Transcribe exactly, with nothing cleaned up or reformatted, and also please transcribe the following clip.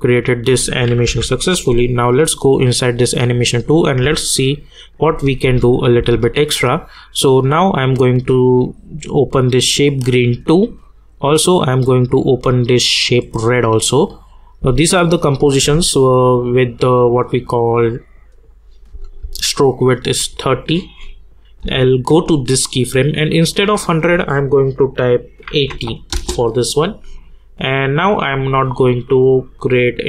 created this animation successfully. Now let's go inside this animation too and let's see what we can do a little bit extra. So now I'm going to open this shape green too. Also I'm going to open this shape red also. Now these are the compositions uh, with uh, what we call stroke width is thirty. I'll go to this keyframe and instead of one hundred I'm going to type eighty for this one. And now I'm not going to create